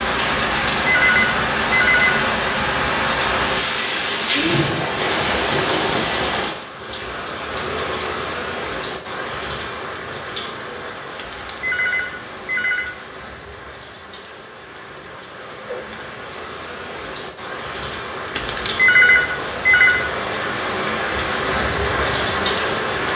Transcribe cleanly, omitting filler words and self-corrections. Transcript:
(no speech)